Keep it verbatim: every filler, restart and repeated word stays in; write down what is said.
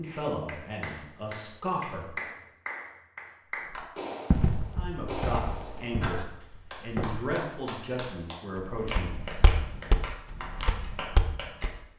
fellow and a scoffer. Time of God's anger, and dreadful judgments were approaching.